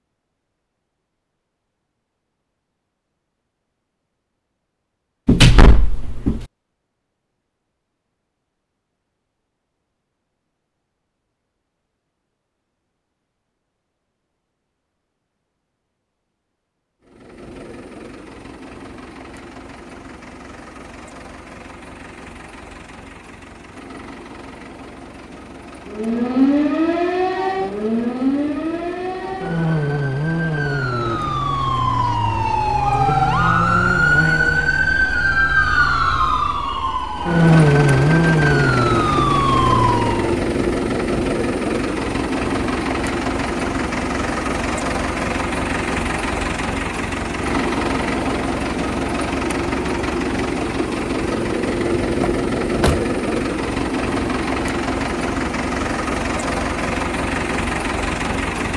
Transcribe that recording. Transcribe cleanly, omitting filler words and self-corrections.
(no speech)